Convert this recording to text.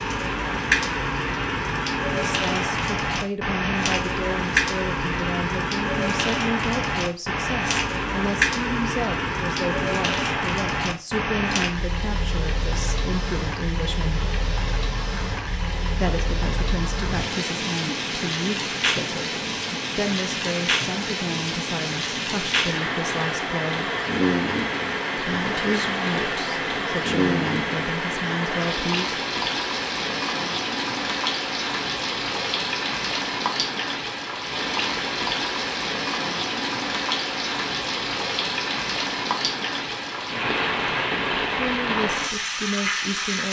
The slice hook played upon him by the dull and spoiler people around her gave him suddenly doubtful of success, unless he himself was there to watch, direct, and superintend the capture of this impudent Englishman. "That is because the Prince did not kiss his hand to you," said Sophy. Then Miss Grey sunk again into silence, hushed beneath this last blow. "That is right," said Chauvelin, rubbing his hands, well pleased. For your list of the most eastern